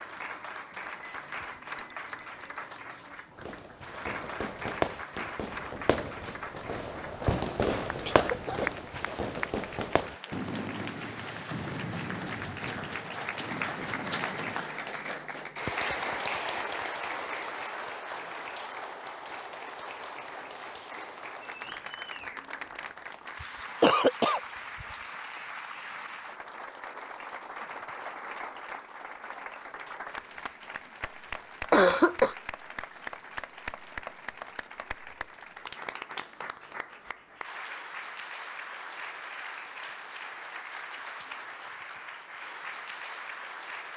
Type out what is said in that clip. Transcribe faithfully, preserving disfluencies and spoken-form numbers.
(no speech)